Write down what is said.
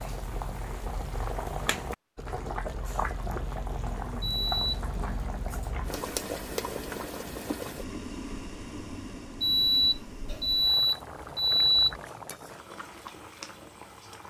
(no speech)